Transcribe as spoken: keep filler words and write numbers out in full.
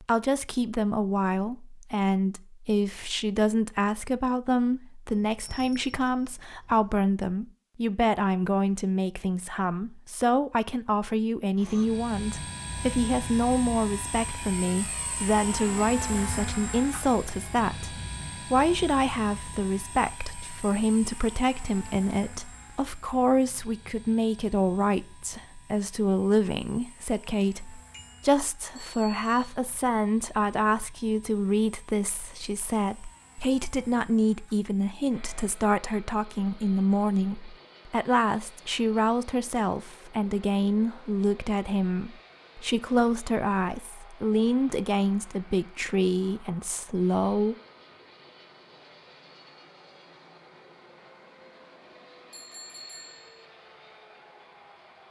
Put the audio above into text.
I'll just keep them a while, and if she doesn't ask about them the next time she comes, I'll burn them. You bet I'm going to make things hum, so I can offer you anything you want. If he has no more respect for me than to write me such an insult as that, why should I have the respect for him to protect him in it? Of course we could make it all right as to a living, said Kate. Just for half a cent, I'd ask you to read this, she said. Kate did not need even a hint to start her talking in the morning. At last, she roused herself and again looked at him. She closed her eyes, leaned against a big tree, and slow,